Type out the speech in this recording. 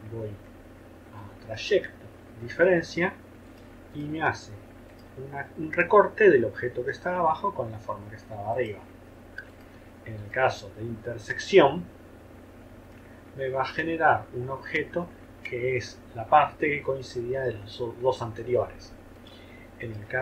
voy a trayecto diferencia y me hace un recorte del objeto que estaba abajo con la forma que estaba arriba. En el caso de intersección, me va a generar un objeto que es la parte que coincidía de los dos anteriores. En el caso